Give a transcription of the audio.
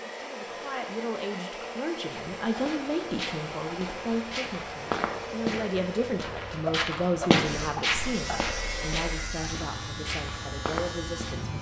One of the quiet, middle-aged clergymen, a young lady came forward with frank dignity, a young lady of a different type from most of those he was in the habit of seeing, and Maggie started up with a sense that a day of resistance was